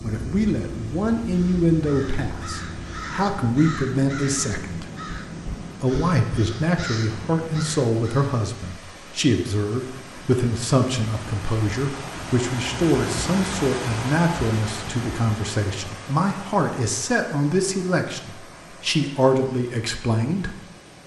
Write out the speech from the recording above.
But if we let one innuendo pass, how can we prevent a second? A wife is naturally heart and soul with her husband, she observed, with an assumption of composure, which restored some sort of naturalness to the conversation. My heart is set on this election, she ardently explained.